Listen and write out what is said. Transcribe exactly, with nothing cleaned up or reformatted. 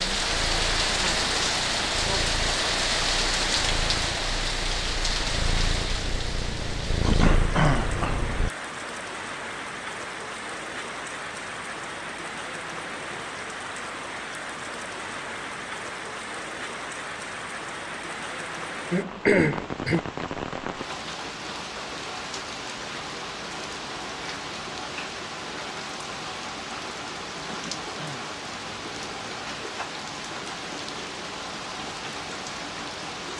(no speech)